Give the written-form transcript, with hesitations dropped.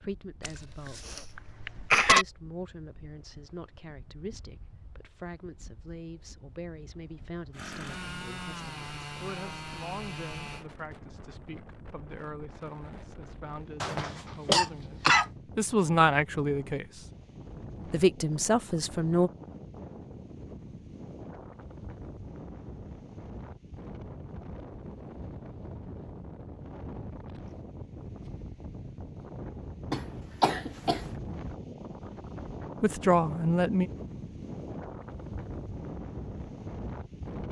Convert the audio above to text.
Treatment as a bulk. Post-mortem appearances not characteristic, but fragments of leaves or berries may be found in the stomach and the intestines. Well, it has long been the practice to speak of the early settlements as founded in a wilderness. This was not actually the case. The victim suffers from Withdraw and let me...